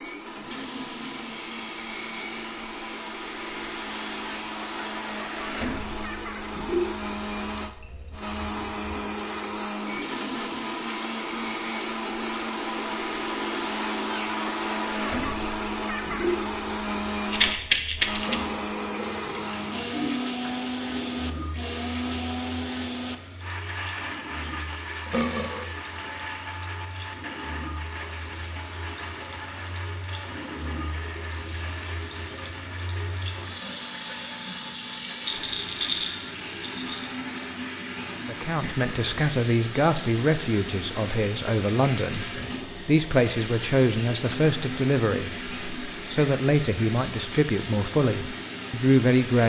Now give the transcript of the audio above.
The Count meant to scatter these ghastly refuges of his over London. These places were chosen as the first of delivery, so that later he might distribute more fully. It grew very grey